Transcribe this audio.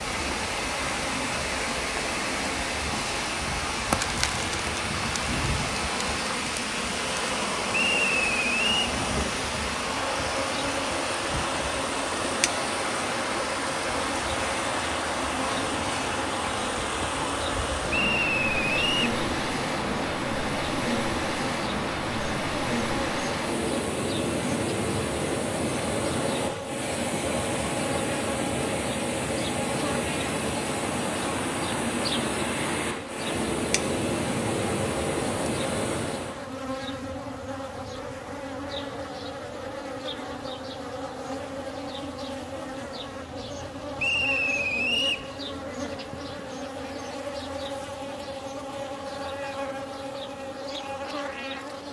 (no speech)